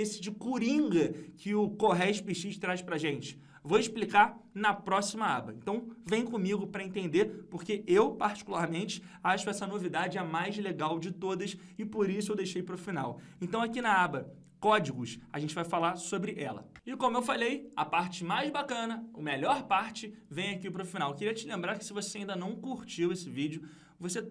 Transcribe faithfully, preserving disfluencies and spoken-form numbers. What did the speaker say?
esse de Coringa que o CorresPX traz pra gente? Vou explicar na próxima aba. Então, vem comigo para entender, porque eu, particularmente, acho essa novidade a mais legal de todas e por isso eu deixei para o final. Então, aqui na aba Códigos, a gente vai falar sobre ela. E como eu falei, a parte mais bacana, a melhor parte, vem aqui para o final. Queria te lembrar que se você ainda não curtiu esse vídeo, você